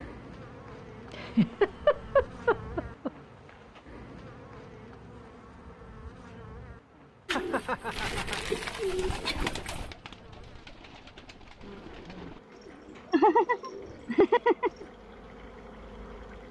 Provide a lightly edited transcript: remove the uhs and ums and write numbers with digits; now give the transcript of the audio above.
(no speech)